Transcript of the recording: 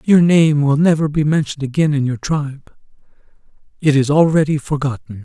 Your name will never be mentioned again in your tribe. It is already forgotten.